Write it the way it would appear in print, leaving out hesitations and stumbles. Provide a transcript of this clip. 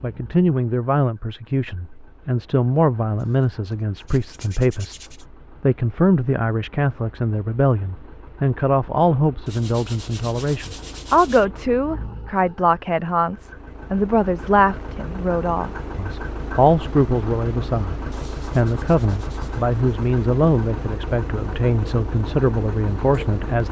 by continuing their violent persecution, and still more violent menaces against priests and papists. They confirmed the Irish Catholics in their rebellion, and cut off all hopes of indulgence and toleration. "I'll go too," cried Blockhead Hans, and the brothers laughed and rode off. All scruples were laid aside, and the covenant, by whose means alone they could expect to obtain so considerable a reinforcement as